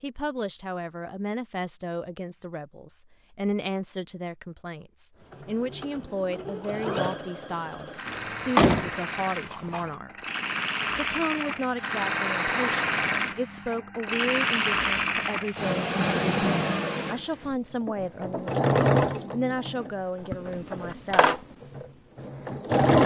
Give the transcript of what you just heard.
He published, however, a manifesto against the rebels and an answer to their complaints, in which he employed a very lofty style, suited to so haughty a monarch. The tone was not exactly impatient. It spoke a weary indifference to everything. I shall find some way of earning money, and then I shall go and get a room for myself.